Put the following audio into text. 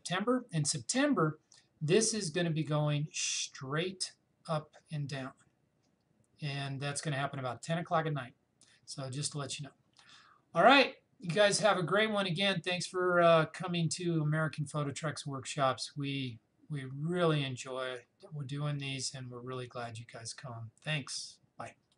September. In September, this is going to be going straight up and down. And that's going to happen about 10 o'clock at night. So just to let you know. All right. You guys have a great one. Again, thanks for coming to American Phototrex workshops. We really enjoy doing these, and we're really glad you guys come. Thanks. Bye.